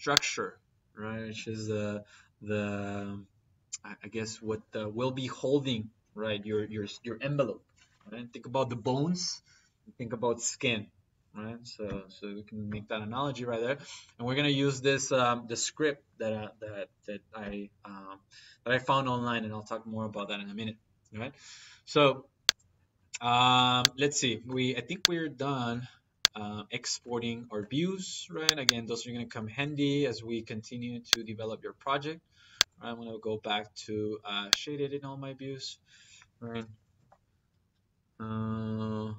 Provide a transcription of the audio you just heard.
structure, right? Which is I guess what will be holding, right, your envelope, right? Think about the bones, think about skin, right? So we can make that analogy right there, and we're gonna use this the script that I found online, and I'll talk more about that in a minute, right? So let's see, I think we're done exporting our views, right? Again, those are going to come handy as we continue to develop your project. I'm going to go back to shaded in all my views, right?